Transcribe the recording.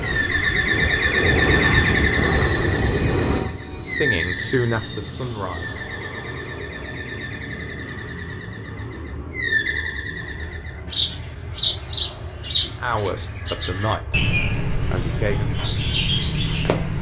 Singing soon after sunrise. Hours of the night. As he came.